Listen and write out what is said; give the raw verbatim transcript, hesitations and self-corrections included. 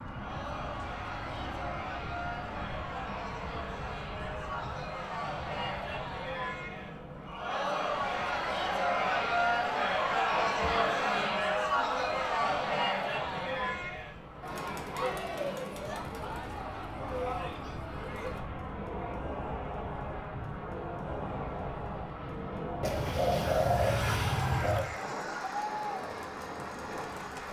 (no speech)